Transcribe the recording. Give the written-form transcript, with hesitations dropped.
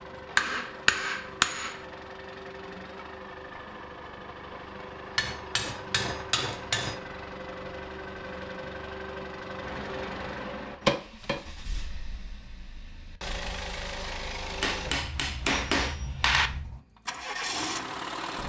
(no speech)